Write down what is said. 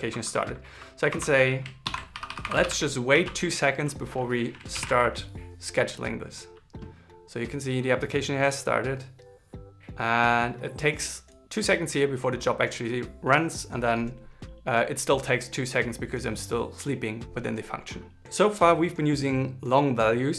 notification started. So I can say, let's just wait 2 seconds before we start scheduling this. So you can see the application has started, and it takes 2 seconds here before the job actually runs, and then it still takes 2 seconds because I'm still sleeping within the function. So far we've been using long values